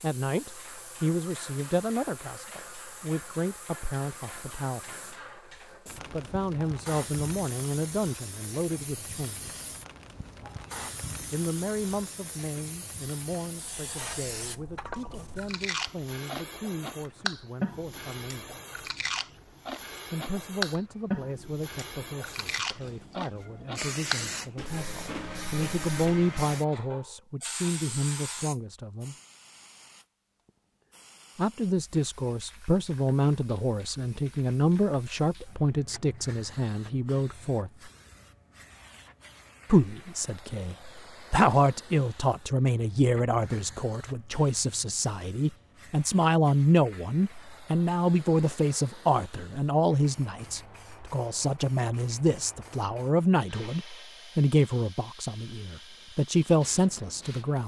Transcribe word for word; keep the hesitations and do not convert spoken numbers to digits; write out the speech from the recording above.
At night, he was received at another castle with great apparent hospitality, but found himself in the morning in a dungeon and loaded with chains. In the merry month of May, in a morn at break of day, with a troop of damsels twain, the queen forsooth went forth unnamed. And Percival went to the place where they kept the horses to carry firewood and provisions for the castle, and he took a bony piebald horse, which seemed to him the strongest of them. After this discourse, Percival mounted the horse, and taking a number of sharp-pointed sticks in his hand, he rode forth. "Pooh," said Kay, "thou art ill-taught to remain a year at Arthur's court with choice of society, and smile on no one, and now before the face of Arthur and all his knights, to call such a man as this the flower of knighthood." And he gave her a box on the ear, that she fell senseless to the ground.